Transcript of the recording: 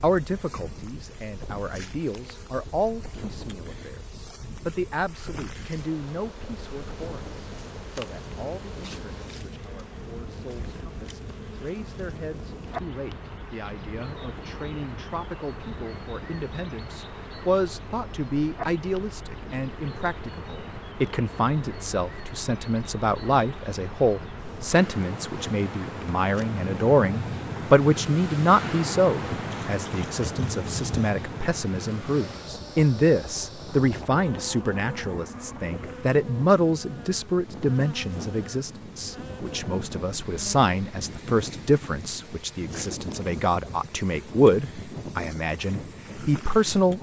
Our difficulties and our ideals are all piecemeal affairs, but the Absolute can do no piecework for us, so that all the instruments of our poor soul's compass raise their heads too late. The idea of training tropical people for independence was thought to be idealistic and impracticable. It confined itself to sentiments about life as a whole, sentiments which may be admiring and adoring, but which need not be so, as the existence of systematic pessimism proves. In this, the refined supernaturalists think that it muddles disparate dimensions of existence, which most of us would assign as the first difference which the existence of a God ought to make would, I imagine, be personal